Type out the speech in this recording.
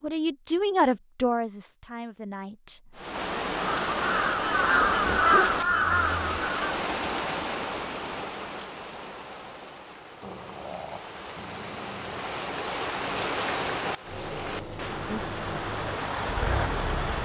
What are you doing out of doors this time of the night?